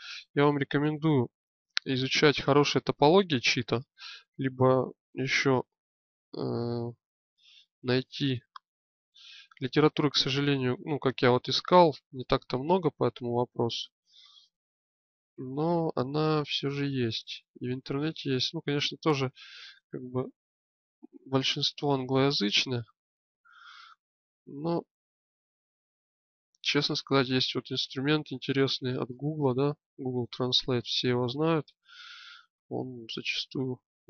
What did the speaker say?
я вам рекомендую изучать хорошие топологии чита, либо еще найти литературы, к сожалению, как я вот искал, не так-то много по этому вопросу. Но она все же есть. И в интернете есть. Конечно, тоже большинство англоязычных. Но, честно сказать, есть вот инструмент интересный от Google, да, Google Translate, все его знают. Он зачастую